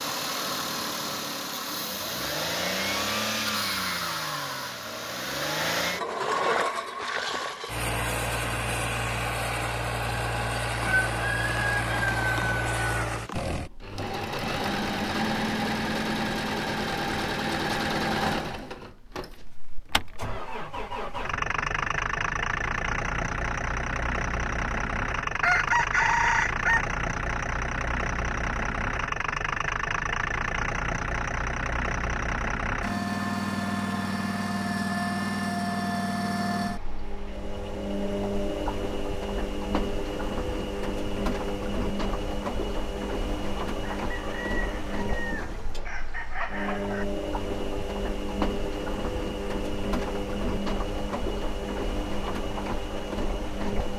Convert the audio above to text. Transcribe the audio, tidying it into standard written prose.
(no speech)